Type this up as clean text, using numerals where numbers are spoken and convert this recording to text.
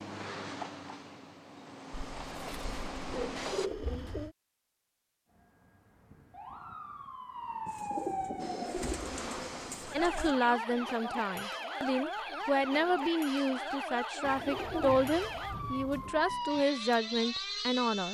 Enough to last them some time. Aladdin, who had never been used to such traffic, told him he would trust to his judgment and honor.